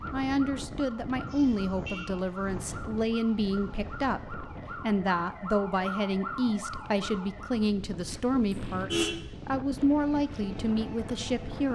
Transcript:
I understood that my only hope of deliverance lay in being picked up, and that, though by heading east I should be clinging to the stormy parts, I was more likely to meet with the ship Hero.